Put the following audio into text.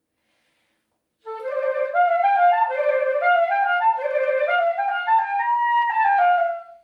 (no speech)